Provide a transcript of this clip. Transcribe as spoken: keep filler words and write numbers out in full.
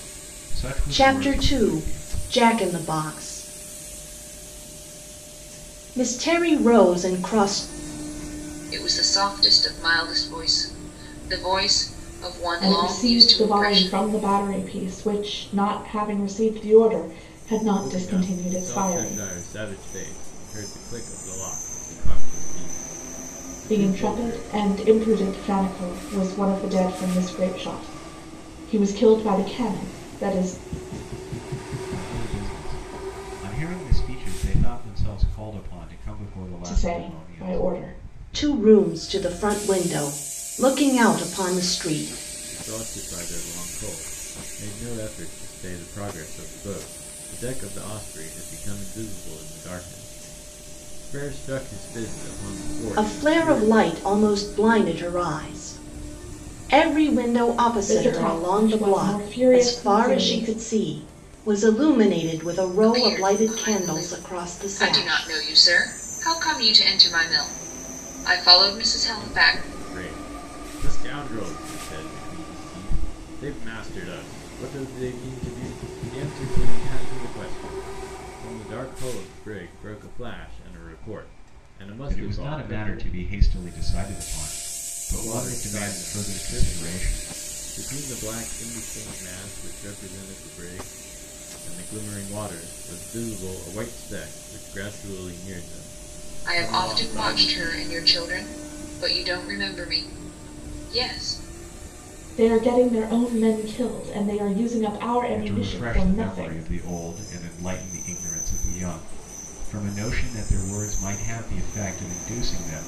Chapter two, Jack-in-the-Box. Miss Terry rose and crossed. It was the softest of mildest voice, the voice of one and long used to the volume from the battery piece, which, not having received the order, had not okay, discontinued its firing. Savage face heard the click of the lock as he cocked his teeth. The intrepid and imprudent Fanicourt was one of the dead from this grape shot. He was killed by the cannon, that is... On hearing the speeches, they thought themselves called upon to come before the last to say, by order. Two rooms to the front window, looking out upon the street. Exhausted by their long pull, made no effort to stay the progress of the boat. The deck of the Osprey had become invisible in the darkness. Frere struck his fist upon the port. A flare of light almost blinded her eyes. Every window opposite her along the block, as far as she could see, was illuminated with a row of lighted candles across the sash. I do not know you, sir. How come you to enter my mill? I followed Missus Helen back. Great. The scoundrels, he said between his teeth. They've mastered us. What do they mean to do? The answer came answer the question. From the dark hull of the brig broke a flash and a report, and a musket. It was not a matter to be hastily decided upon, but one that demanded further consideration. Between the black, indistinct mass which represented the brig and the glimmering water was visible a white speck which gradually neared them. I have often watched her and your children, but you don't remember me. Yes. They are getting their own men killed, and they are using up our ammunition for nothing. To refresh the memory of the old and enlighten the ignorance of the young, from a notion that their words might have the effect of inducing them